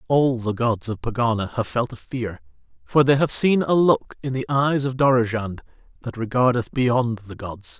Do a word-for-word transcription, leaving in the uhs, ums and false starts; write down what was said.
All the gods of Pegana have felt a fear, for they have seen a look in the eyes of Dorozhand that regardeth beyond the gods.